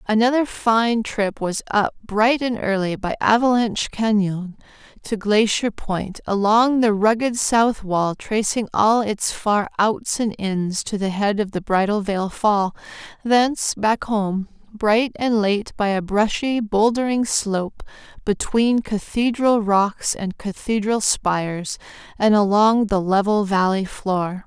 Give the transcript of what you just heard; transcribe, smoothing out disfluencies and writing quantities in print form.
Another fine trip was up bright and early by Avalanche Canyon to Glacier Point, along the rugged south wall, tracing all its far outs and ins to the head of the Bridal Veil Fall, thence back home, bright and late by a brushy, bouldering slope between cathedral rocks and cathedral spires, and along the level valley floor.